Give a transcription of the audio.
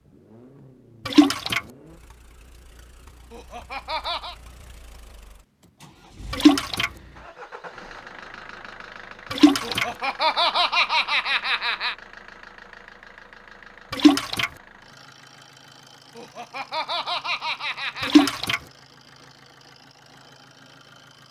(no speech)